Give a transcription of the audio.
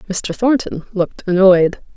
Mr. Thornton looked annoyed.